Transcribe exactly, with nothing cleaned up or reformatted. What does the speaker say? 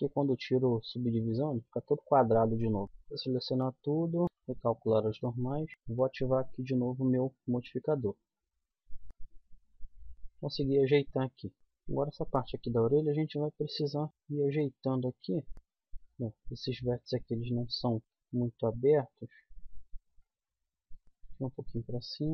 Porque quando eu tiro subdivisão, ele fica todo quadrado de novo. Vou selecionar tudo, recalcular as normais. Vou ativar aqui de novo o meu modificador. Consegui ajeitar aqui. Agora essa parte aqui da orelha a gente vai precisar ir ajeitando aqui. Bom, esses vértices aqui eles não são muito abertos. Um pouquinho para cima.